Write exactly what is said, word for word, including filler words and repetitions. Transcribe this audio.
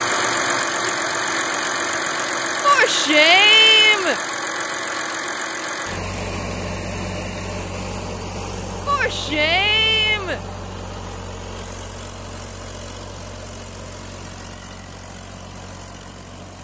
For shame! For shame!